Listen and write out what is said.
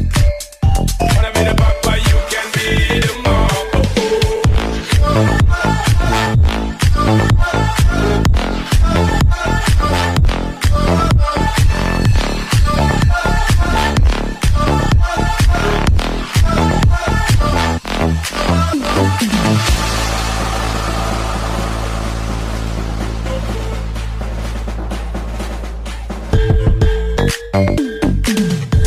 Wanna be the papa, you can be the mom.